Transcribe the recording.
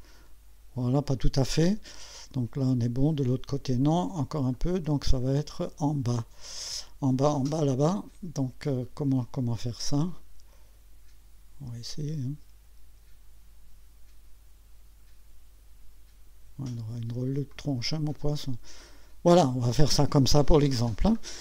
Voilà, pas tout à fait. Donc là, on est bon. De l'autre côté, non. Encore un peu. Donc ça va être en bas. En bas, là-bas. Donc comment faire ça? On va essayer. Hein. On aura une drôle de tronche, hein, mon poisson. Voilà, on va faire ça comme ça pour l'exemple. Hein.